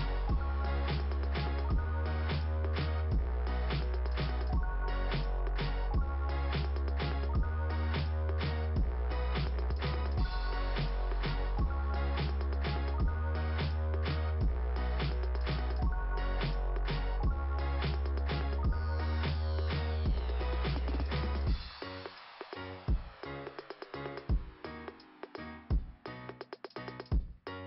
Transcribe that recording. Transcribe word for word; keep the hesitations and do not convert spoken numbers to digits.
(no speech)